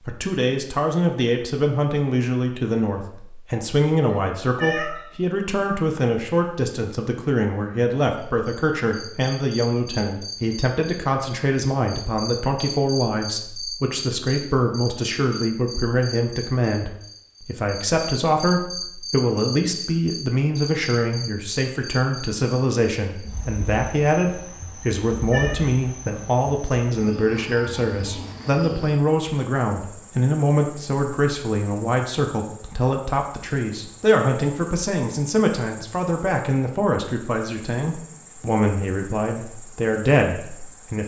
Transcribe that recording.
For 2 days Tarzan of the Apes had been hunting leisurely to the north, and swinging in a wide circle, he had returned to within a short distance of the clearing where he had left Bertha Kircher and the young lieutenant. He attempted to concentrate his mind upon the 24 lives which this great bird most assuredly would permit him to command. "If I accept his offer, it will at least be the means of assuring your safe return to civilization, and that," he added, "is worth more to me than all the planes in the British air service." Then the plane rose from the ground, and in a moment soared gracefully in a wide circle until it topped the trees. "They are hunting for pasangs and scimitines farther back in the forest," replied Zutang. "Woman," he replied, "they are dead, and if